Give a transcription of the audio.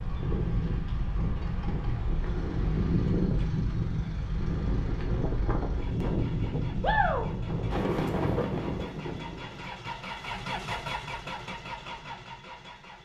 (no speech)